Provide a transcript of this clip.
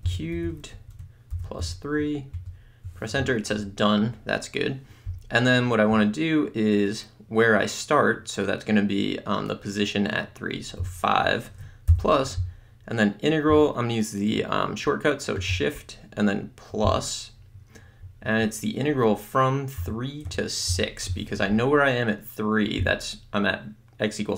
cubed plus 3. Press enter, it says done, that's good. And then what I want to do is where I start, so that's going to be the position at 3, so 5 plus, and then integral, I'm going to use the shortcut, so it's shift and then plus, and it's the integral from 3 to 6, because I know where I am at 3, I'm at x =